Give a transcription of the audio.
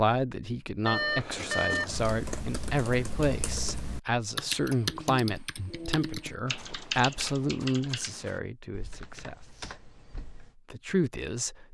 replied that he could not exercise this art in every place, as a certain climate and temperature absolutely necessary to his success. The truth is,